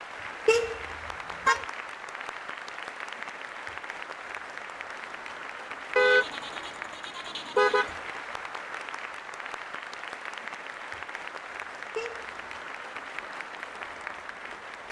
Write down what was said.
(no speech)